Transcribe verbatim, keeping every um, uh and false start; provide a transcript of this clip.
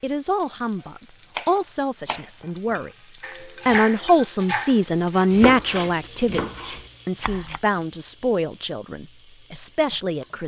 It is all humbug, all selfishness and worry, an unwholesome season of unnatural activities, and seems bound to spoil children, especially at Christmas.